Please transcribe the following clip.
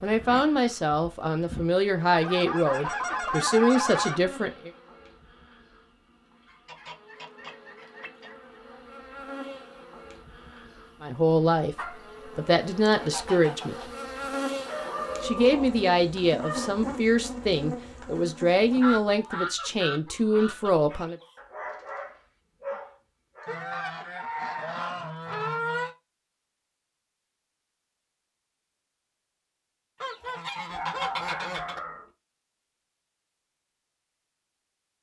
When I found myself on the familiar Highgate Road, pursuing such a different... my whole life, but that did not discourage me. She gave me the idea of some fierce thing that was dragging the length of its chain to and fro upon it.